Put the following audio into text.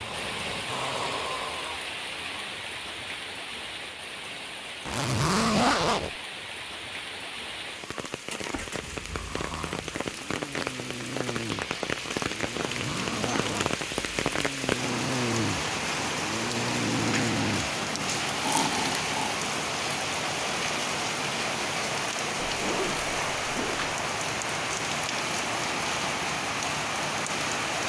(no speech)